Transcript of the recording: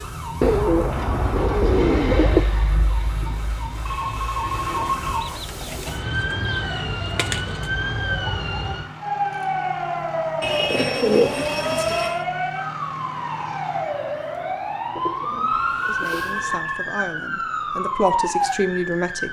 South of Ireland, and the plot is extremely dramatic